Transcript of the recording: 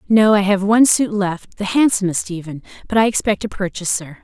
No, I have one suit left, the handsomest even, but I expect a purchaser.